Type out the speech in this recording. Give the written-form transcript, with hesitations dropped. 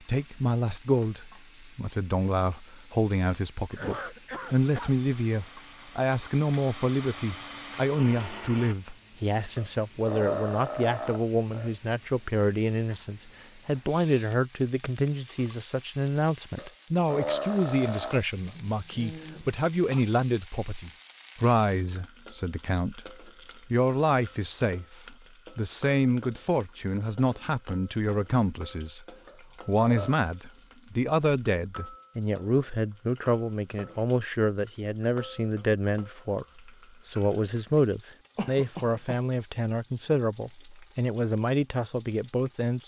"Take my last gold," muttered Danglars, holding out his pocket-book, "and let me live here. I ask no more for liberty, I only ask to live." He asked himself whether it were not the act of a woman whose natural purity and innocence had blinded her to the contingencies of such an announcement. "Now, excuse the indiscretion, Marquis, but have you any landed property?" "Rise," said the count. "Your life is safe. The same good fortune has not happened to your accomplices. One is mad, the other dead." And yet Rueff had no trouble making it almost sure that he had never seen the dead man before. So what was his motive? They, for a family of 10, are considerable, and it was a mighty tussle to get both ends